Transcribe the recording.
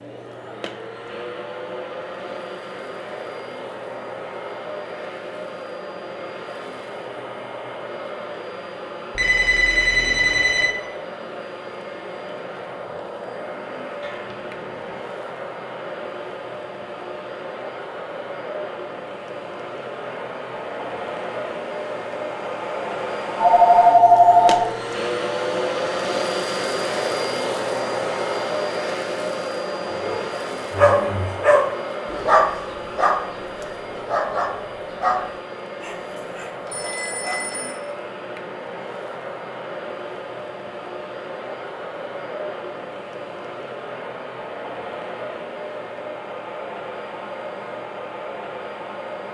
(no speech)